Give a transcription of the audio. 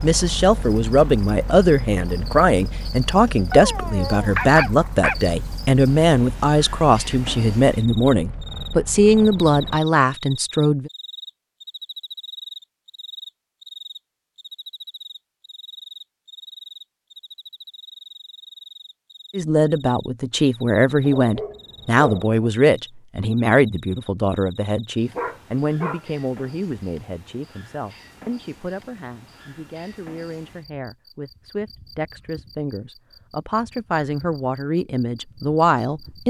Mrs. Shelfer was rubbing my other hand and crying and talking desperately about her bad luck that day and a man with eyes crossed whom she had met in the morning. But seeing the blood, I laughed and strode. He led about with the chief wherever he went. Now the boy was rich, and he married the beautiful daughter of the head chief, and when he became older he was made head chief himself. Then she put up her hand and began to rearrange her hair with swift, dexterous fingers, apostrophizing her watery image the while